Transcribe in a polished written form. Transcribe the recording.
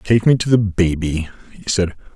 "Take me to the baby," he said.